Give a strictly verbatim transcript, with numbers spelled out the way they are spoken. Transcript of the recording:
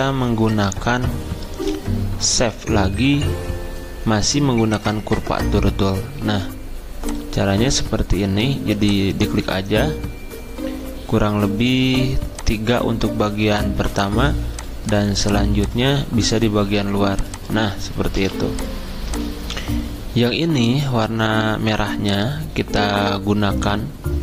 menggunakan save lagi, masih menggunakan Curvature tool. Nah, caranya seperti ini. Jadi diklik aja, kurang lebih tiga untuk bagian pertama dan selanjutnya bisa di bagian luar. Nah, seperti itu. Yang ini warna merahnya kita gunakan